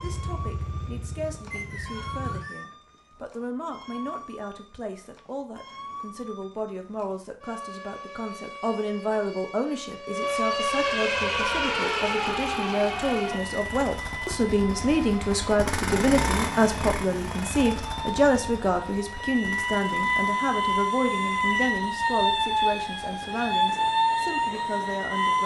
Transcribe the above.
This topic need scarcely be pursued further here, but the remark may not be out of place that all that considerable body of morals that clusters about the concept of an inviolable ownership is itself a psychological facilitator of the traditional meritoriousness of wealth. It also be misleading to ascribe to divinity, as popularly conceived, a jealous regard for his pecuniary standing and a habit of avoiding and condemning squalid situations and surroundings simply because they are under